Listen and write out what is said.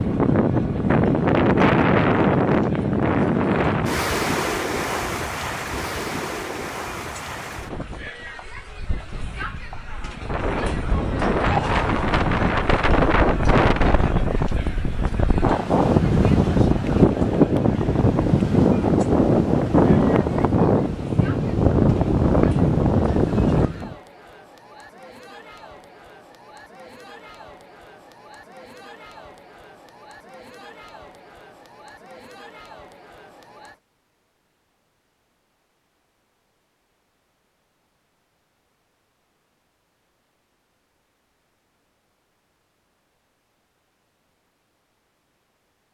(no speech)